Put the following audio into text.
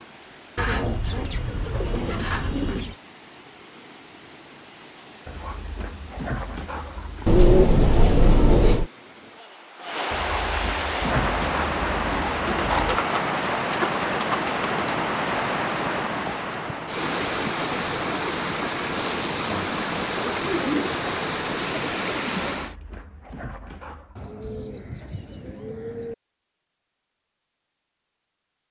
(no speech)